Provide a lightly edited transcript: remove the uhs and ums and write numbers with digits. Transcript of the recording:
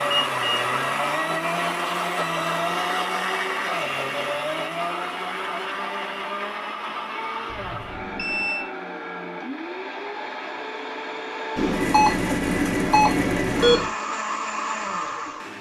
(no speech)